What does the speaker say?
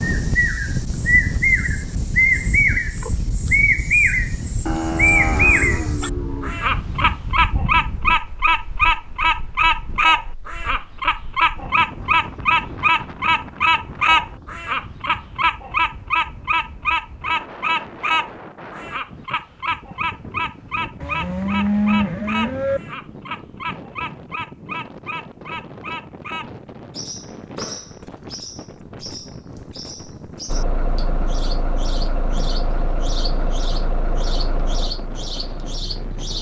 (no speech)